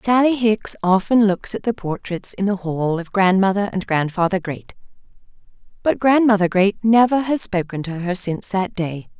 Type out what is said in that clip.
Sally Hicks often looks at the portraits in the hall of Grandmother and Grandfather Great. But Grandmother Great never has spoken to her since that day.